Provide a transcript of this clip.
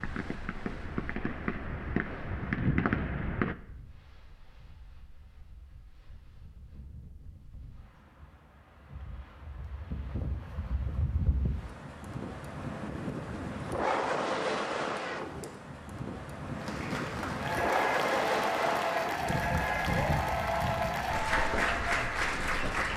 (no speech)